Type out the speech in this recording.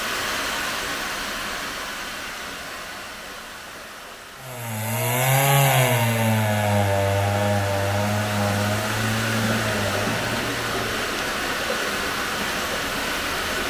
(no speech)